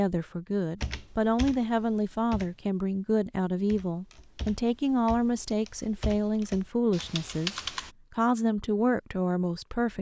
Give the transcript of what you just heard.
together for good. But only the Heavenly Father can bring good out of evil, and taking all our mistakes and failings and foolishnesses, cause them to work to our most perfect